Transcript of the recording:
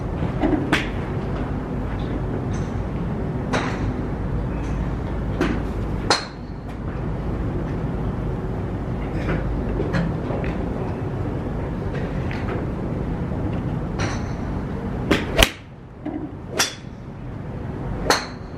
(no speech)